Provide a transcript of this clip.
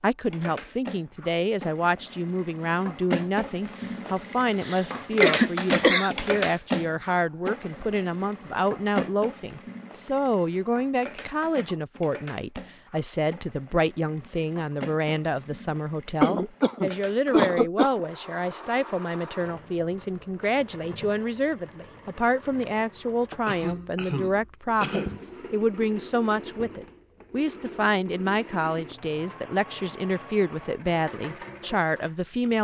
I couldn't help thinking today, as I watched you moving round doing nothing, how fine it must feel for you to come up here after your hard work and put in a month of out and out loafing." "So you're going back to college in a fortnight," I said to the bright young thing on the veranda of the summer hotel. "As your literary well-wisher, I stifle my maternal feelings and congratulate you unreservedly. Apart from the actual triumph and the direct profits, it would bring so much with it. We used to find in my college days that lectures interfered with it badly." Chart of the female